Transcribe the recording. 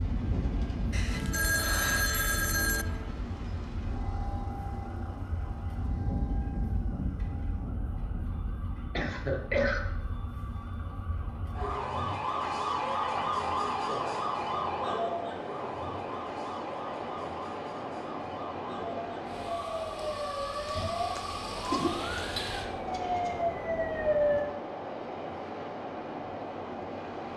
(no speech)